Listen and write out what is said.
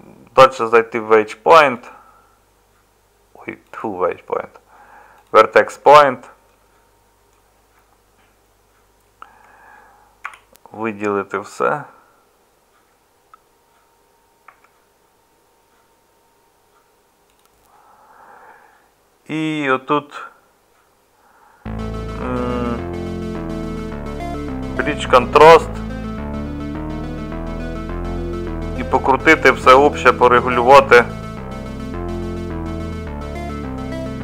точно зайти в WagePoint. WagePoint. Vertex Point. Виділити все. І отут Bridge Contrast. І покрутити все обще, порегулювати